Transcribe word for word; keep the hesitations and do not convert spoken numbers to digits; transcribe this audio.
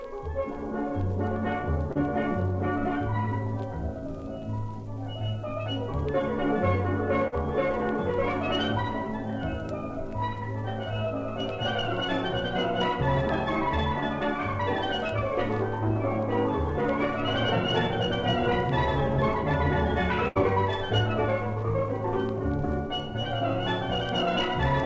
(no speech)